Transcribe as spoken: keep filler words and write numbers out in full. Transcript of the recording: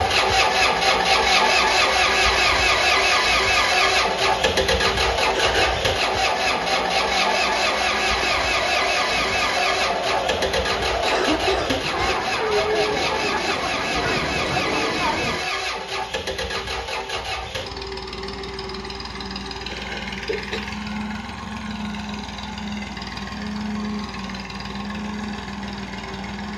(no speech)